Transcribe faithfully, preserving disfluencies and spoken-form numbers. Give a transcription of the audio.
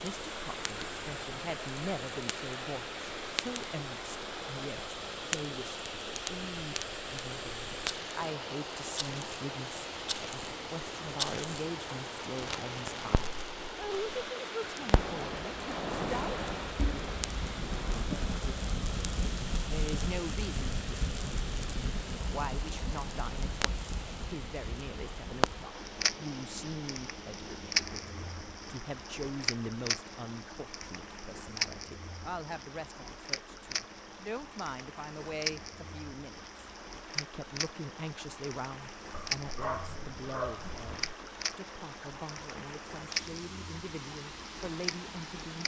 Mister Copper's expression had never been so bought, so earnest, and yet so wistful. "Mm," he went on, "I hate to seem frivolous, but the question of our engagement still hangs high." "Oh, do you think it will turn all right? Sit down." "Well," said he, "there is no reason for this postponement. Why we should not dine at once. It is very nearly seven o'clock. You seem incredibly to have chosen the most unfortunate personality. I'll have the rest of dessert, too. Don't mind if I'm away a few minutes." I kept looking anxiously round, and at last the blow fell. Mister Copper bartering with some shady individual for Lady Enterdean's